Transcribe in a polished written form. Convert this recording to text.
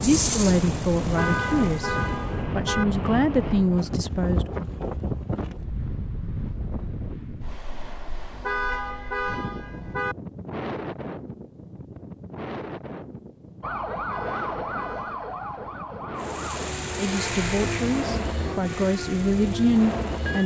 This the lady thought rather curious, but she was glad the thing was disposed of. It is debaucheries by gross irreligion and